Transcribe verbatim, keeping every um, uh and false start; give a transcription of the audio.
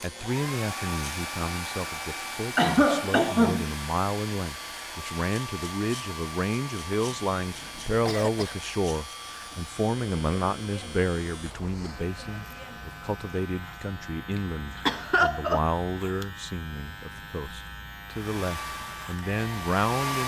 At three in the afternoon, he found himself at the foot of a slope more than a mile in length, which ran to the ridge of a range of hills lying parallel with the shore and forming a monotonous barrier between the basin of cultivated country inland and the wilder scenery of the coast to the left, and then round and